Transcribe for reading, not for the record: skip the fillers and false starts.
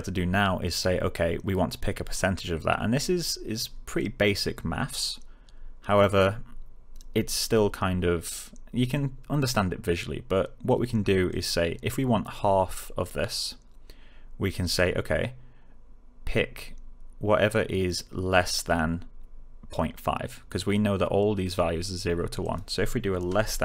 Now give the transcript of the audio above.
to do now is say, okay, we want to pick a percentage of that, and this is pretty basic maths. However, it's still kind of, you can understand it visually, but what we can do is say, if we want half of this, we can say, okay, pick whatever is less than 0.5, because we know that all these values are 0 to 1. So if we do a less than